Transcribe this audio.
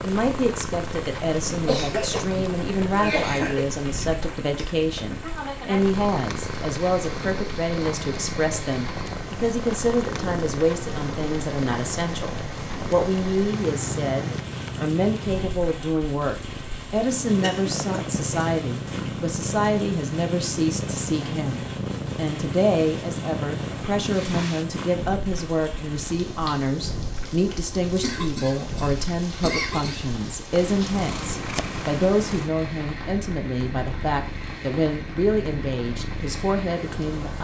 It might be expected that Edison would have extreme and even radical ideas on the subject of education, and he has, as well as a perfect readiness to express them, because he considers that time is wasted on things that are not essential. What we need, he has said, are men capable of doing work. Edison never sought society, but society has never ceased to seek him. And today, as ever, the pressure upon him to give up his work and receive honors, meet distinguished people, or attend public functions is intense. By those who know him intimately, by the fact that when really engaged, his forehead between the